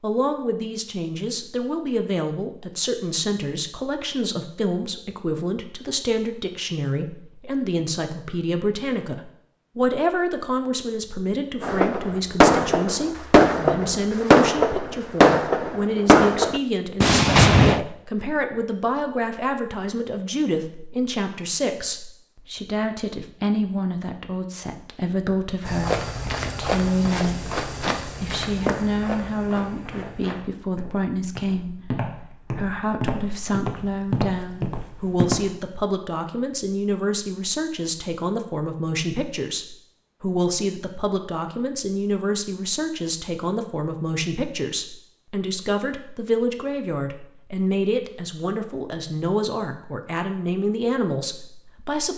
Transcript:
Along with these changes, there will be available at certain centers collections of films equivalent to the Standard Dictionary and the Encyclopedia Britannica. Whatever the Congressman is permitted to furnish to his constituency, let him send in the motion picture form when it is the expedient in the specified. Compare it with the Biograph advertisement of Judith in Chapter 6. She doubted if any one of that old set ever thought of her except Henry Lennox. If she had known how long it would be before the brightness came, her heart would have sunk low down. Who will see that the public documents and university researches take on the form of motion pictures? Who will see that the public documents and university researches take on the form of motion pictures? And discovered the village graveyard, and made it as wonderful as Noah's Ark or Adam naming the animals, by supplying